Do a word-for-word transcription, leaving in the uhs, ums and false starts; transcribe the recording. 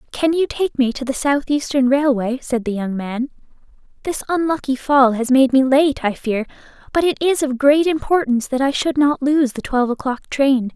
"Can you take me to the Southeastern Railway?" said the young man. "This unlucky fall has made me late, I fear, but it is of great importance that I should not lose the twelve o'clock train.